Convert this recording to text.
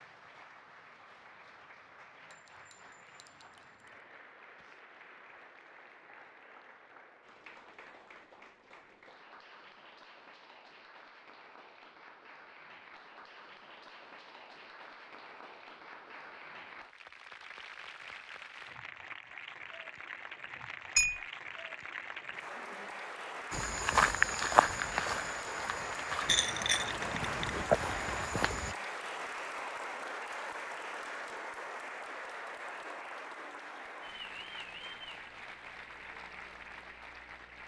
(no speech)